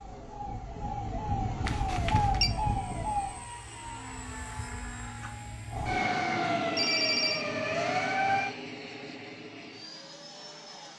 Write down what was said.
(no speech)